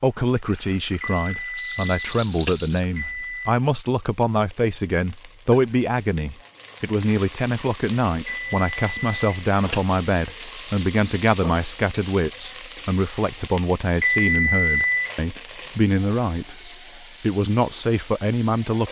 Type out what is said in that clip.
"O Callicrates," she cried, and I trembled at the name. "I must look upon thy face again, though it be agony." It was nearly 10 o'clock at night when I cast myself down upon my bed, and began to gather my scattered wits, and reflect upon what I had seen and heard. Been in the right. It was not safe for any man to look